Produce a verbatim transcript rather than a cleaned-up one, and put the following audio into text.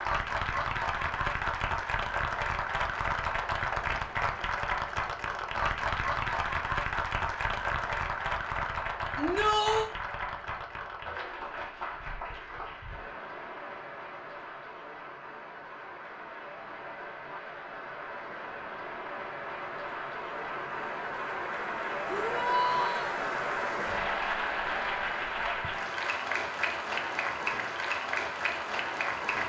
No!